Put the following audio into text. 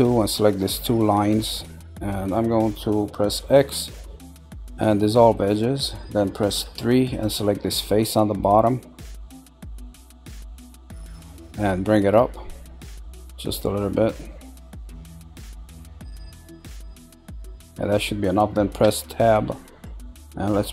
and select these two lines, and I'm going to press X and dissolve edges, then press 3 and select this face on the bottom and bring it up just a little bit, and that should be enough. Then press tab and let's